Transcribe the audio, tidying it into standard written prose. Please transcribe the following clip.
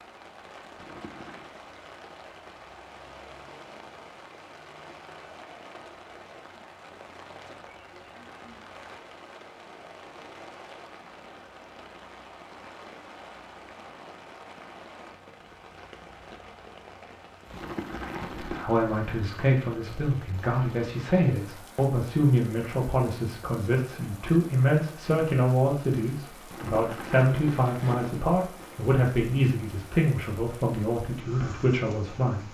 How am I to escape from this building, guarded as you say it is? Over-assuming metropolis consists in two immense circular walled cities, about 75 miles apart, it would have been easily distinguishable from the altitude at which I was flying.